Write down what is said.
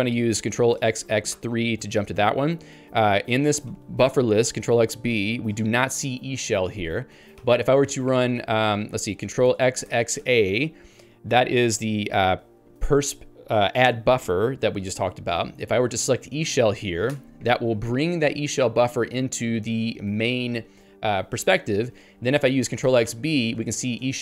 I'm going to use Control-X-X3 to jump to that one. In this buffer list, Control-X-B, we do not see eShell here. But if I were to run, let's see, Control-X-X-A, that is the persp add buffer that we just talked about. If I were to select eShell here, that will bring that eShell buffer into the main perspective. Then if I use Control-X-B, we can see eShell